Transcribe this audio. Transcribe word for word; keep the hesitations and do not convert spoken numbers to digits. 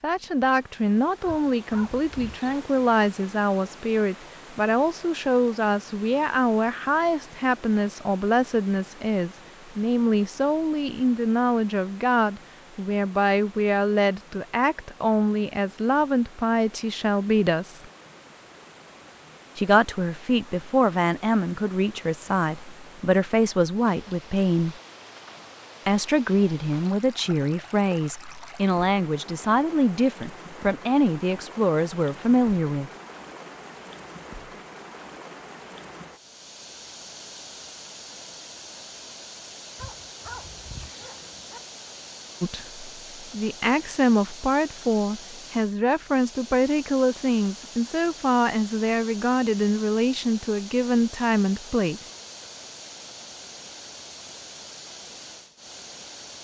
Such a doctrine not only completely tranquilizes our spirit, but also shows us where our highest happiness or blessedness is, namely solely in the knowledge of God, whereby we are led to act only as love and piety shall bid us. She got to her feet before Van Emmon could reach her side, but her face was white with pain. Esther greeted him with a cheery phrase, in a language decidedly different from any the explorers were familiar with. The axiom of Part four has reference to particular things insofar as they are regarded in relation to a given time and place.